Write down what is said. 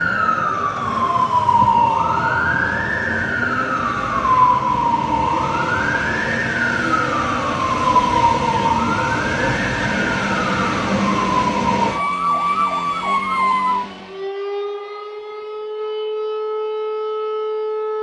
(no speech)